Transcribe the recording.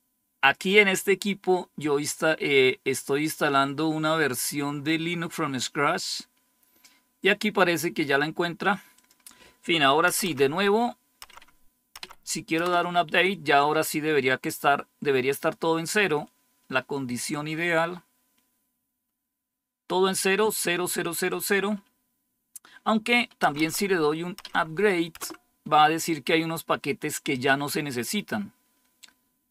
Aquí en este equipo yo estoy instalando una versión de Linux from scratch. Y aquí parece que ya la encuentra. En fin, ahora sí, de nuevo, si quiero dar un update, ya ahora sí debería estar todo en 0. La condición ideal. Todo en 0, 0, 0, 0, 0. Aunque también si le doy un upgrade, va a decir que hay unos paquetes que ya no se necesitan.